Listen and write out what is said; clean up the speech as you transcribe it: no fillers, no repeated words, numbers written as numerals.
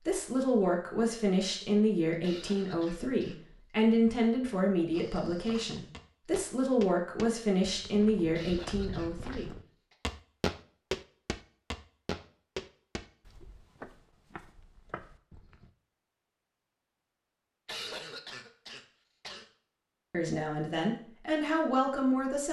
This little work was finished in the year 1803 and intended for immediate publication. This little work was finished in the year 1803. Now and then, and how welcome were the